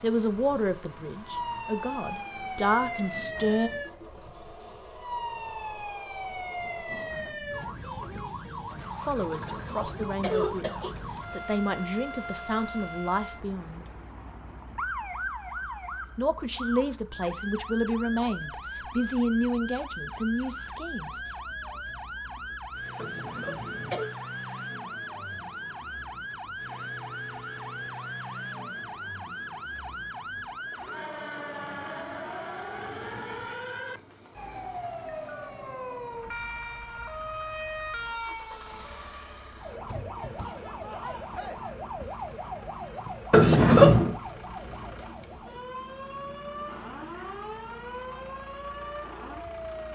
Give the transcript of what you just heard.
There was a warder of the bridge, a god, dark and stern. Followers to cross the rainbow bridge, that they might drink of the fountain of life beyond. Nor could she leave the place in which Willoughby remained, busy in new engagements and new schemes.